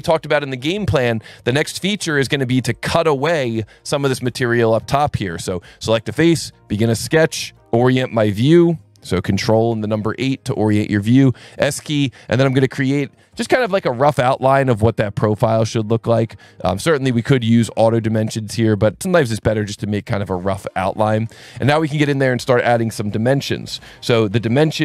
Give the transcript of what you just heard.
talked about in the game plan, the next feature is going to be to cut away some of this material up top here. So select a face, begin a sketch, orient my view. So Control and the number 8 to orient your view, S key, and then I'm going to create just kind of like a rough outline of what that profile should look like. Certainly we could use auto dimensions here, but sometimes it's better just to make kind of a rough outline. And now we can get in there and start adding some dimensions. So the dimension